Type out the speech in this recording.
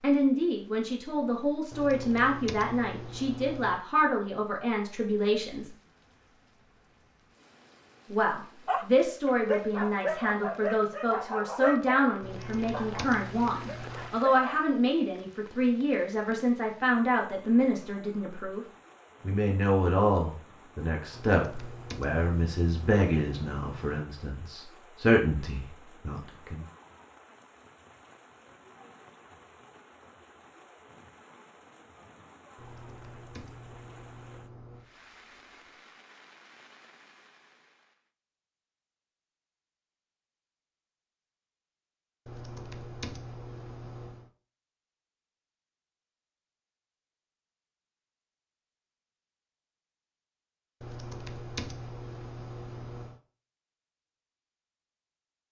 And indeed, when she told the whole story to Matthew that night, she did laugh heartily over Anne's tribulations. Well, this story would be a nice handle for those folks who are so down on me for making currant wine, although I haven't made any for 3 years ever since I found out that the minister didn't approve. We may know it all. The next step, where Mrs. Begg is now, for instance. Certainty, not